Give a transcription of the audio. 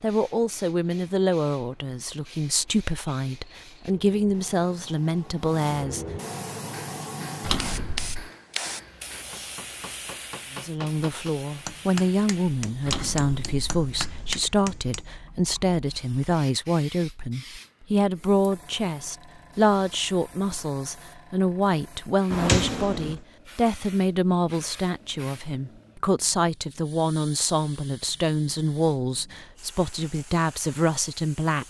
There were also women of the lower orders, looking stupefied and giving themselves lamentable airs. Along the floor. When the young woman heard the sound of his voice, she started and stared at him with eyes wide open. He had a broad chest, large short muscles, and a white, well-nourished body. Death had made a marble statue of him. He caught sight of the wan ensemble of stones and walls, spotted with dabs of russet and black,